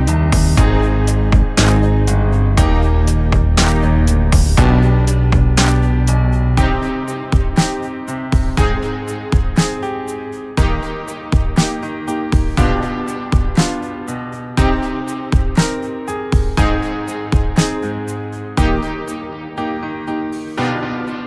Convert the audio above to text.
(no speech)